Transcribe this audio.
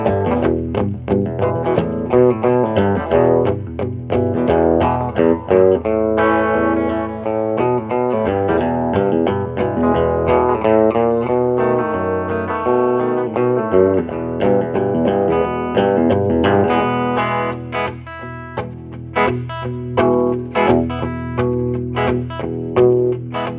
(no speech)